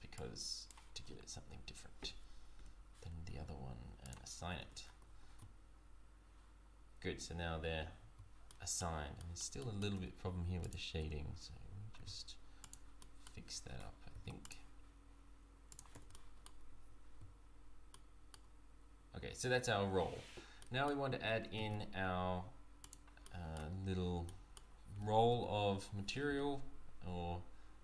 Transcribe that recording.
because to give it something different than the other one and assign it. Good, so now they're assigned. And there's still a little bit problem here with the shading, so we'll just fix that up, I think. Okay, so that's our role. Now we want to add in our little roll of material or